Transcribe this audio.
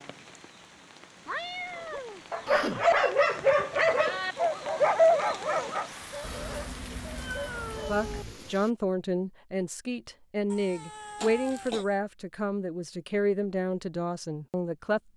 Buck, John Thornton, and Skeet and Nig, waiting for the raft to come that was to carry them down to Dawson. The cleft